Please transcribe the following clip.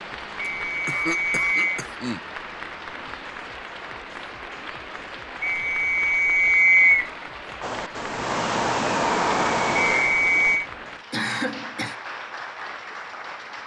(no speech)